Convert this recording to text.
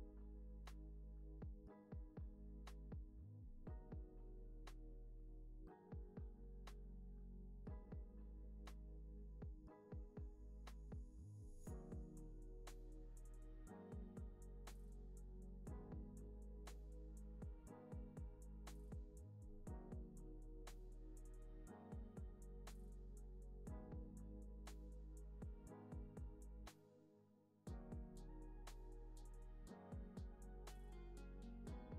(no speech)